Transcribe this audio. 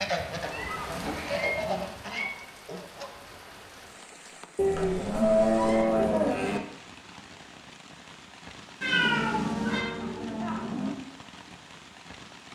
(no speech)